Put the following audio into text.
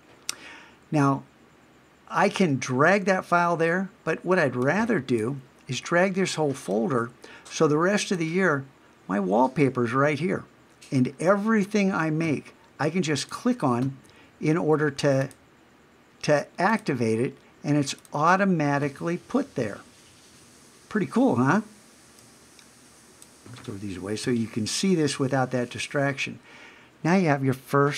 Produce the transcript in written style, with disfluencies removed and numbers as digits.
Now, I can drag that file there, but what I'd rather do is drag this whole folder so the rest of the year, my wallpaper is right here. And everything I make, I can just click on in order to activate it, and it's automatically put there. Pretty cool, huh? Let's throw these away so you can see this without that distraction. Now you have your first